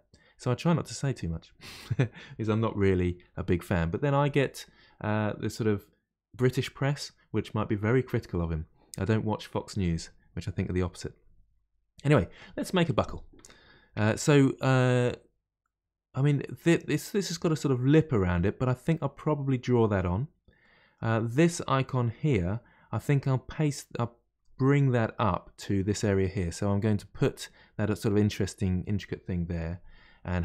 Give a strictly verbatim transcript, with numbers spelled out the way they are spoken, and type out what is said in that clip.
So I try not to say too much, because I'm not really a big fan. But then I get uh, the sort of British press, which might be very critical of him. I don't watch Fox News, which I think are the opposite. Anyway, let's make a buckle. Uh, so, uh, I mean, th this, this has got a sort of lip around it, but I think I'll probably draw that on. Uh, this icon here, I think I'll paste, I'll bring that up to this area here. So I'm going to put that sort of interesting, intricate thing there, and